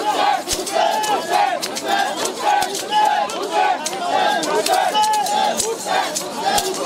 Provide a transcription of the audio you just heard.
(no speech)